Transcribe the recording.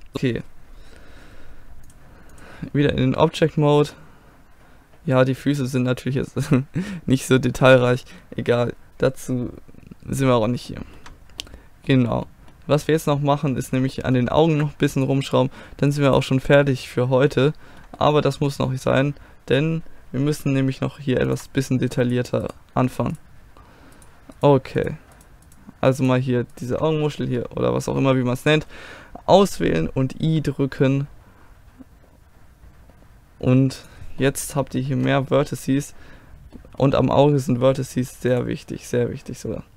Okay. Wieder in den Object Mode. Ja, die Füße sind natürlich jetzt nicht so detailreich. Egal, dazu sind wir auch nicht hier. Genau. Was wir jetzt noch machen, ist nämlich an den Augen noch ein bisschen rumschrauben. Dann sind wir auch schon fertig für heute. Aber das muss noch nicht sein, denn wir müssen nämlich noch hier etwas bisschen detaillierter anfangen. Okay. Also mal hier diese Augenmuschel hier oder was auch immer, wie man es nennt, auswählen und I drücken. Und jetzt habt ihr hier mehr Vertices und am Auge sind Vertices sehr wichtig sogar.